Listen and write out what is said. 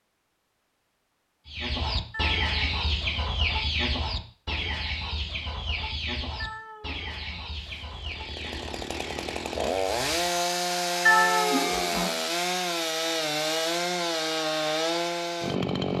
(no speech)